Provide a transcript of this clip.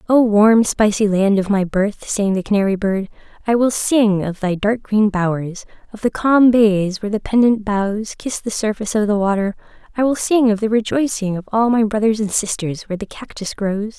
O warm, spicy land of my birth, sang the canary bird, I will sing of thy dark green bowers, of the calm bays where the pendant boughs kiss the surface of the water. I will sing of the rejoicing of all my brothers and sisters where the cactus grows.